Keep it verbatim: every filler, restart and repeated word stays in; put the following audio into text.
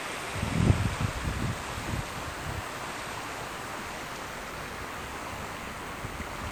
(no speech)